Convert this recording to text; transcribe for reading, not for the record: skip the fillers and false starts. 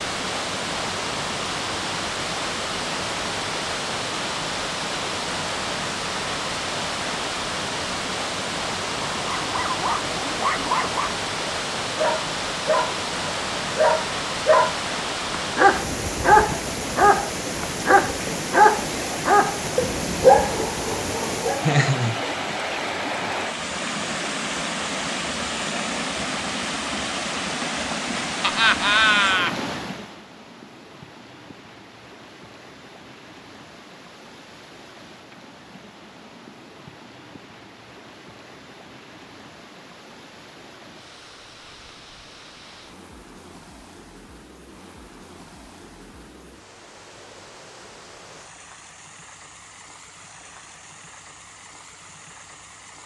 (no speech)